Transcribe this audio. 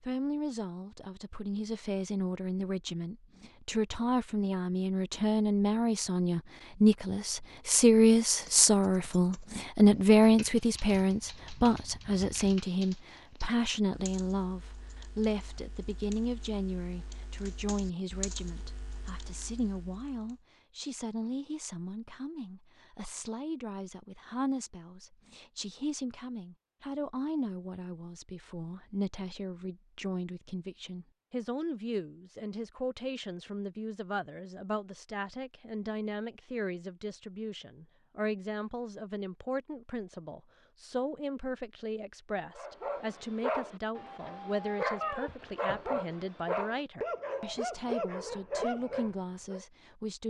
Firmly resolved, after putting his affairs in order in the regiment, to retire from the army and return and marry Sonia, Nicholas, serious, sorrowful, and at variance with his parents, but, as it seemed to him, passionately in love, left at the beginning of January to rejoin his regiment. After sitting a while, she suddenly hears someone coming. A sleigh drives up with harness bells. She hears him coming. "How do I know what I was before?" Natasha rejoined with conviction. His own views and his quotations from the views of others about the static and dynamic theories of distribution are examples of an important principle so imperfectly expressed as to make us doubtful whether it is perfectly apprehended by the writer. On Natasha's table stood 2 looking glasses which